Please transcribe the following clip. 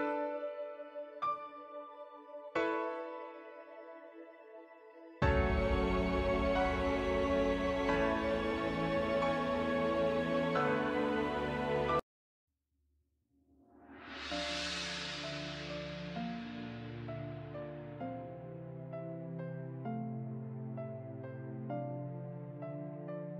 (no speech)